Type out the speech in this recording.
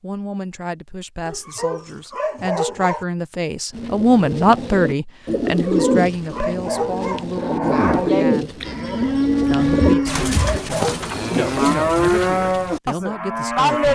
One woman tried to push past the soldiers and to strike her in the face. A woman, not 30, and who was dragging a pale, swallowed little boy in hand. Now he beats me. No, never. They'll not get the scar.